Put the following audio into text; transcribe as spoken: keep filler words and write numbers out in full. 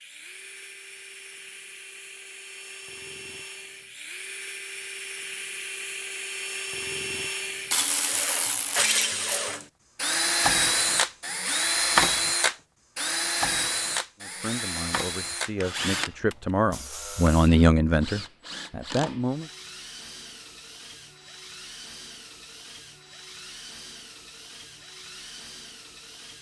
Friend of mine over to see us make the trip tomorrow, went on the young inventor. At that moment,